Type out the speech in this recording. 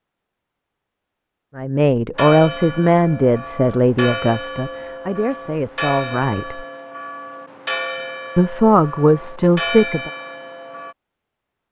"My maid, or else his man did," said Lady Augusta. "I dare say it's all right." The fog was still thick about